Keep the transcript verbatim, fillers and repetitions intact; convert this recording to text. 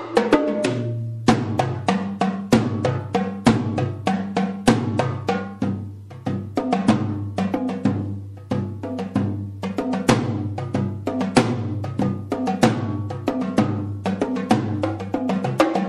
(no speech)